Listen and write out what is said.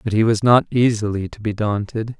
But he was not easily to be daunted.